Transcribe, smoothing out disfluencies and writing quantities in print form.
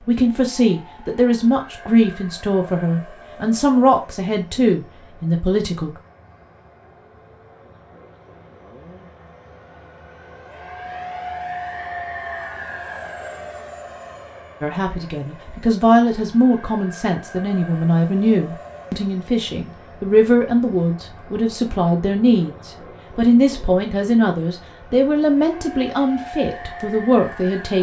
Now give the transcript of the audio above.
We can foresee that there is much grief in store for her, and some rocks ahead too, in the political. We are happy together because Violet has more common sense than any woman I ever knew. Hunting and fishing, the river and the woods would have supplied their needs, but in this point, as in others, they were lamentably unfit for the work they had taken